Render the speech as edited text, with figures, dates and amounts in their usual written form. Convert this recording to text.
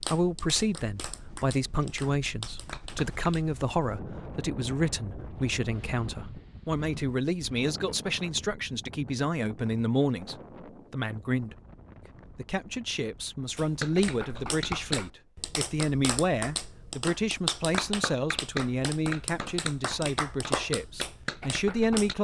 I will proceed then, by these punctuations, to the coming of the horror that it was written we should encounter. My mate who relieves me has got special instructions to keep his eye open in the mornings. The man grinned. The captured ships must run to leeward of the British fleet. If the enemy wear, the British must place themselves between the enemy and captured and disabled British ships, and should the enemy